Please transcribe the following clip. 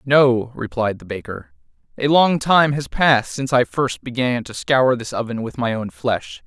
"No," replied the baker. "A long time has passed since I first began to scour this oven with my own flesh.